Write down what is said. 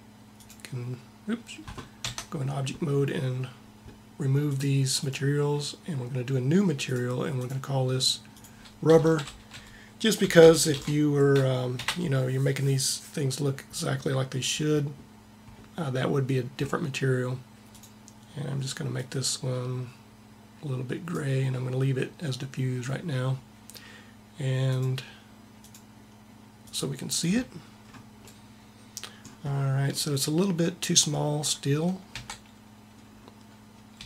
You can go in object mode and remove these materials, and we're going to do a new material, and we're going to call this rubber, just because if you were you're making these things look exactly like they should, that would be a different material. And I'm just going to make this one a little bit gray, and I'm going to leave it as diffuse right now, and so we can see it. Alright, so it's a little bit too small still.